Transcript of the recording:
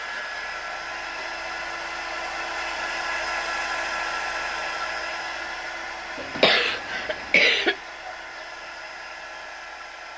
(no speech)